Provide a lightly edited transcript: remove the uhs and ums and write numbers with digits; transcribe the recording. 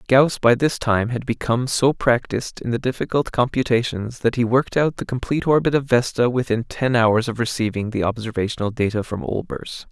Gauss by this time had become so practiced in the difficult computations that he worked out the complete orbit of Vesta within 10 hours of receiving the observational data from Olbers.